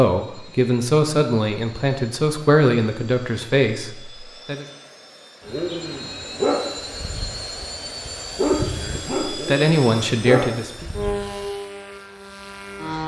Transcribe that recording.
blow, given so suddenly and planted so squarely in the conductor's face, that anyone should dare to dispute.